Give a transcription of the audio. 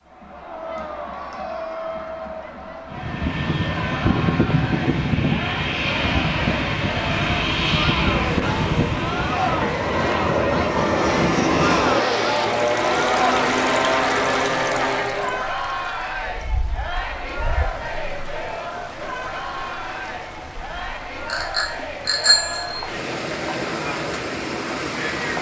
(no speech)